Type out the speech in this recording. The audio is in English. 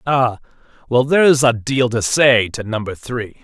Well, there's a deal to say to number 3.